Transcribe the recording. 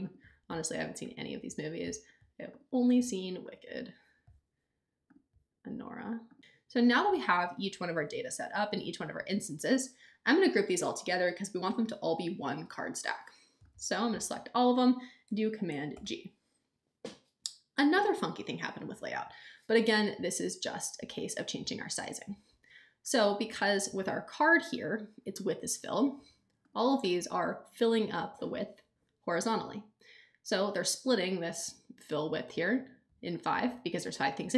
Honestly, I haven't seen any of these movies. I've only seen Wicked and Nora. So now that we have each one of our data set up in each one of our instances, I'm going to group these all together because we want them to all be one card stack. So I'm going to select all of them, do Command G. Another funky thing happened with layout, but again, this is just a case of changing our sizing. So because with our card here, its width is filled, all of these are filling up the width horizontally. So they're splitting this fill width here in 5 because there's 5 things